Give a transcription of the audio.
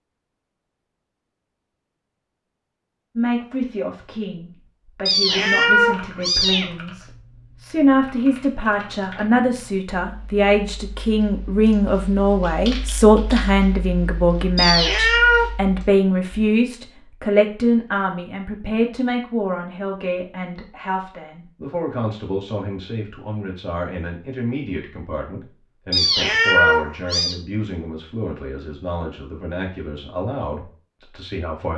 make Frithiof king, but he would not listen to their pleadings. Soon after his departure, another suitor, the aged King Ring of Norway, sought the hand of Ingeborg in marriage, and being refused, collected an army and prepared to make war on Helge and Halfdan. The 4 constables saw him safe to Umritsar in an intermediate compartment, and he spent a 4-hour journey abusing them as fluently as his knowledge of the vernaculars allowed to see how far